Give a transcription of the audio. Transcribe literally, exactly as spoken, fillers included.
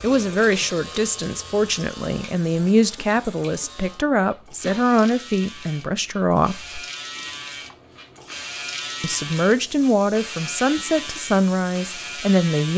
It was a very short distance, fortunately, and the amused capitalist picked her up, set her on her feet, and brushed her off. Submerged in water from sunset to sunrise, and then the